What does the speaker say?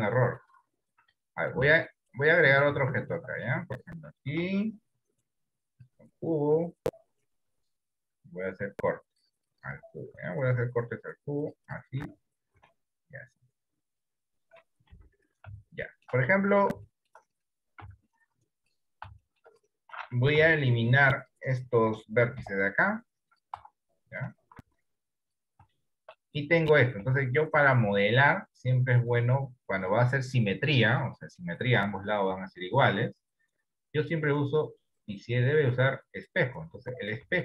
error. A ver, voy a agregar otro objeto acá, ¿ya? Por ejemplo, aquí. Cubo. Voy a hacer cortes al cubo, ¿ya? Voy a hacer cortes al cubo, así. Y así. Ya. Por ejemplo, voy a eliminar estos vértices de acá. ¿Ya? Y tengo esto. Entonces yo para modelar siempre es bueno, cuando va a hacer simetría, o sea, simetría, ambos lados van a ser iguales, yo siempre uso, y si debe usar espejo. Entonces el espejo